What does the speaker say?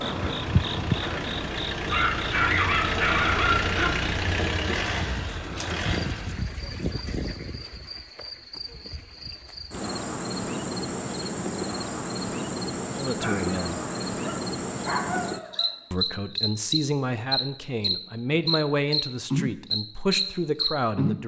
Overcoat and seizing my hat and cane, I made my way into the street and pushed through the crowd in the